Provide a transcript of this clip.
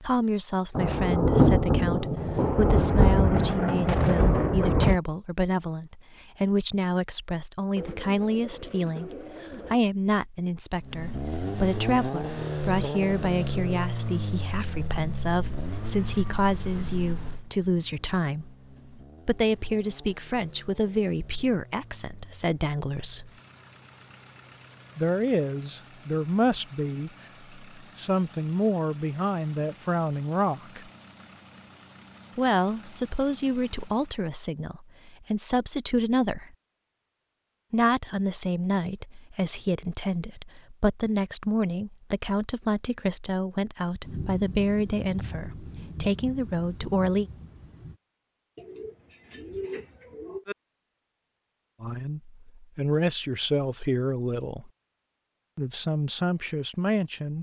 "Calm yourself, my friend," said the Count, with a smile which he made at will either terrible or benevolent, and which now expressed only the kindliest feeling. "I am not an inspector, but a traveler, brought here by a curiosity he half repents of, since he causes you to lose your time." "But they appear to speak French with a very pure accent," said Danglars. There must be something more behind that frowning rock." "Well, suppose you were to alter a signal and substitute another?" Not on the same night, as he had intended, but the next morning, the Count of Monte Cristo went out by the Barrière d'Enfer, taking the road to Orléans. "And rest yourself here a little. Of some sumptuous mansion